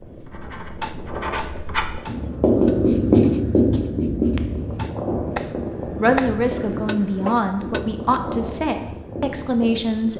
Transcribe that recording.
run the risk of going beyond what we ought to say. Exclamations